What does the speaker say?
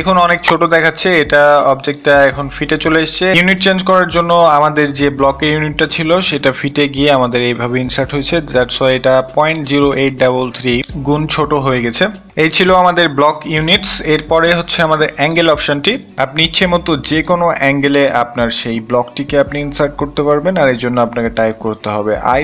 এখন অনেক ছোট দেখাচ্ছে, এটা অবজেক্টটা এখন ফিটে চলে এসেছে। ইউনিট চেঞ্জ করার জন্য আমাদের যে ব্লকের ইউনিটটা ছিল সেটা ফিটে গিয়ে আমাদের এইভাবে ইনসার্ট হয়েছে। দ্যাটস ওয়াই এটা 0.0833 গুণ ছোট হয়ে গেছে। এই ছিল আমাদের ব্লক ইউনিটস। এরপরে হচ্ছে আমাদের অ্যাঙ্গেল অপশনটি। আপনি ইচ্ছে মতো যে কোনো অ্যাঙ্গেলে আপনার সেই ব্লকটিকে আপনি ইনসার্ট করতে পারবেন, আর এই জন্য আপনাকে টাইপ করতে হবে